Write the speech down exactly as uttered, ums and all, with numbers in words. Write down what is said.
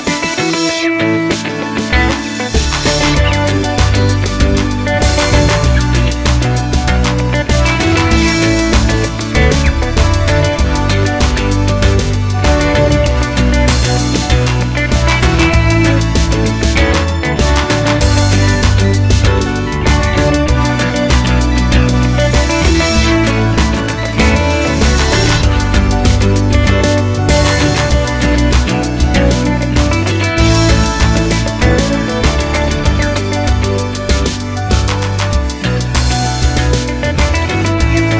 (no speech)